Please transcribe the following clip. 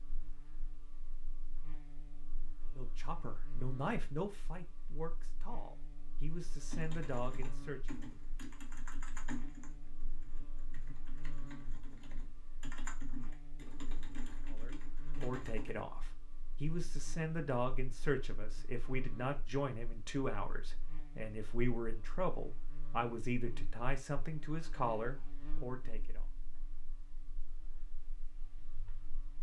No chopper, no knife, no fight works at all. He was to send the dog in search of him. Or take it off. He was to send the dog in search of us if we did not join him in 2 hours, and if we were in trouble, I was either to tie something to his collar or take it off.